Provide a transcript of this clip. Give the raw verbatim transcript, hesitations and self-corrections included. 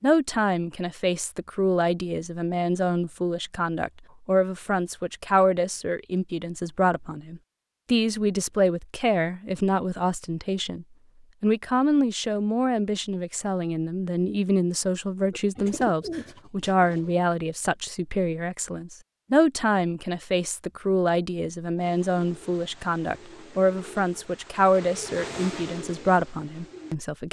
No time can efface the cruel ideas of a man's own foolish conduct, or of affronts which cowardice or impudence has brought upon him. These we display with care, if not with ostentation, and we commonly show more ambition of excelling in them than even in the social virtues themselves, which are in reality of such superior excellence. No time can efface the cruel ideas of a man's own foolish conduct, or of affronts which cowardice or impudence has brought upon him. Himself again.